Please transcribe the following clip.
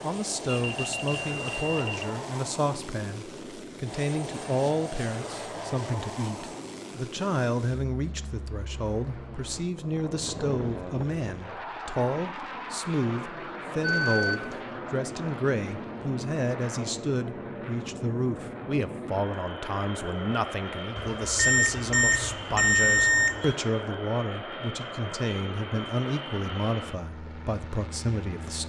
On the stove was smoking a porringer in a saucepan, containing to all appearance something to eat. The child, having reached the threshold, perceived near the stove a man, tall, smooth, thin and old, dressed in grey, whose head, as he stood, reached the roof. We have fallen on times when nothing can equal the cynicism of spongers. The temperature of the water which it contained had been unequally modified by the proximity of the stove.